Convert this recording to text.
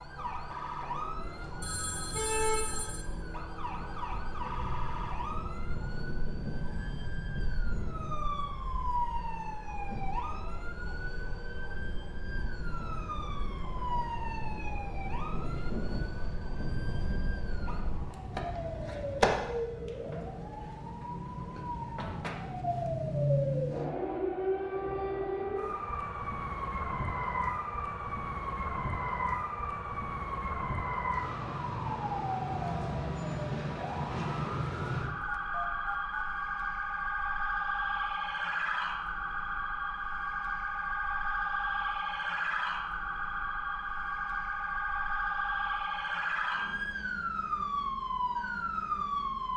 (no speech)